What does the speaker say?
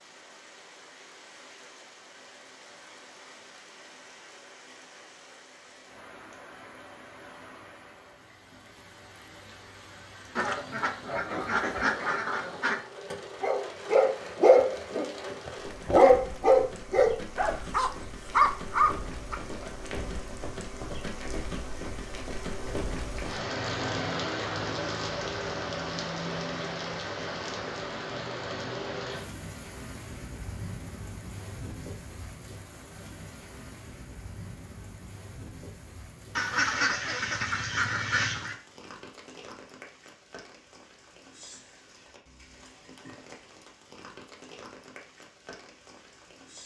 (no speech)